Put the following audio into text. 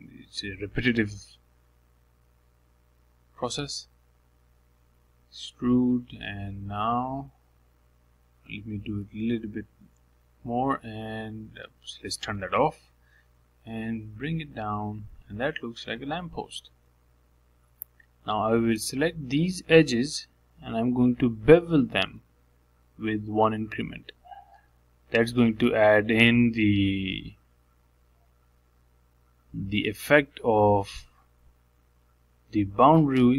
it's a repetitive process. Extrude, and now let me do it a little bit more, and let's turn that off and bring it down, and that looks like a lamppost. Now I will select these edges and I'm going to bevel them with 1 increment. That's going to add in the effect of the boundary